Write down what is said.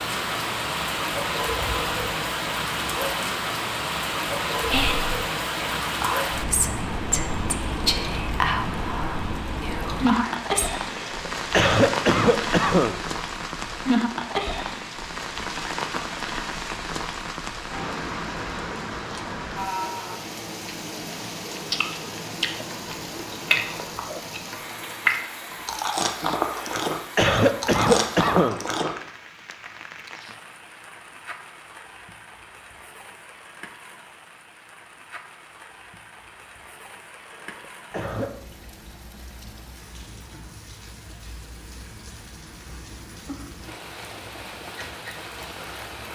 (no speech)